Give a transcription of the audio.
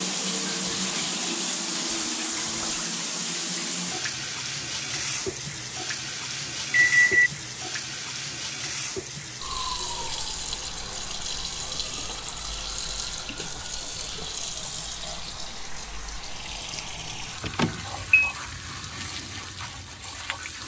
(no speech)